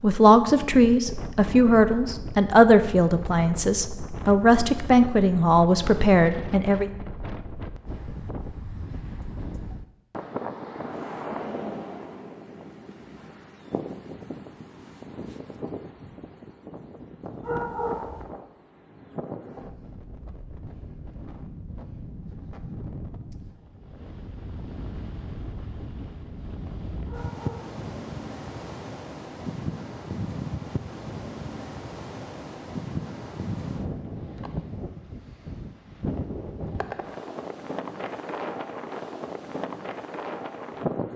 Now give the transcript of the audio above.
With logs of trees, a few hurdles, and other field appliances, a rustic banqueting hall was prepared, and every